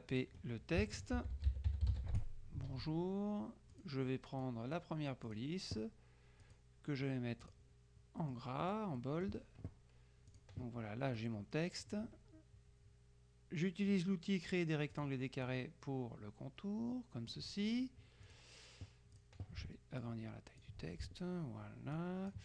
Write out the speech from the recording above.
Le texte. Bonjour, je vais prendre la première police que je vais mettre en gras, en bold. Donc voilà, là j'ai mon texte. J'utilise l'outil créer des rectangles et des carrés pour le contour, comme ceci. Je vais agrandir la taille du texte, voilà.